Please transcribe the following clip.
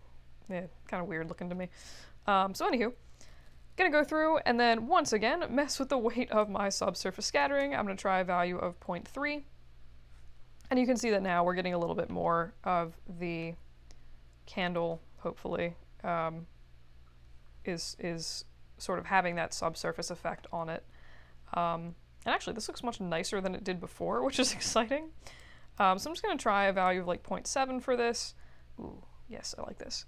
kind of weird looking to me. So anywho, gonna go through and then once again mess with the weight of my subsurface scattering. I'm gonna try a value of 0.3, and you can see that now we're getting a little bit more of the candle, hopefully, is sort of having that subsurface effect on it. And actually this looks much nicer than it did before, which is exciting. So I'm just gonna try a value of like 0.7 for this. Ooh, yes, I like this.